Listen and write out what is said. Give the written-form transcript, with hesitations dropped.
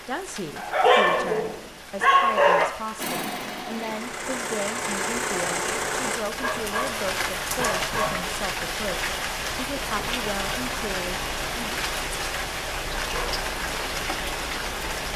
"Does he?" he returned, as quietly as possible, and then, his gray moving forward, he broke into a little burst of coarse looking self-reproach. He was happy well and clearly,